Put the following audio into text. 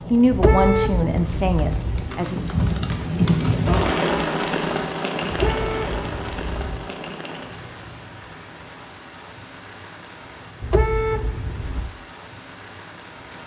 He knew the one tune and sang it as he...